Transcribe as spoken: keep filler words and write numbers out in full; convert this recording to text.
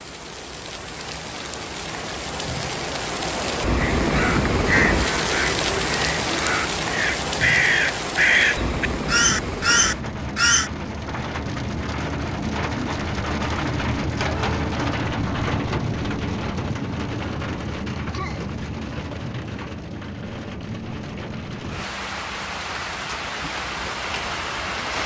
(no speech)